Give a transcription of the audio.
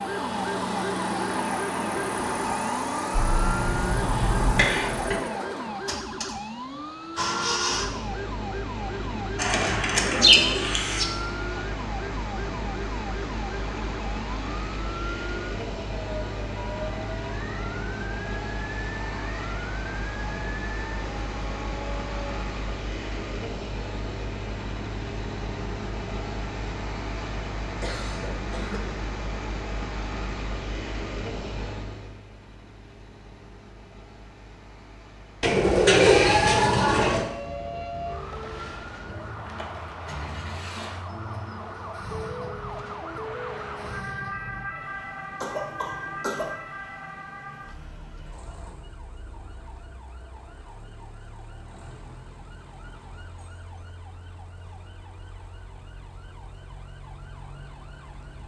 (no speech)